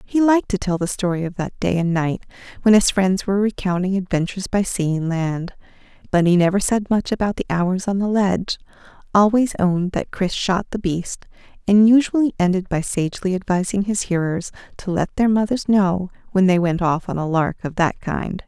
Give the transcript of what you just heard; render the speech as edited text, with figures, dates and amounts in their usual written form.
He liked to tell the story of that day and night when his friends were recounting adventures by sea and land, but he never said much about the hours on the ledge, always owned that Chris shot the beast, and usually ended by sagely advising his hearers to let their mothers know when they went off on a lark of that kind.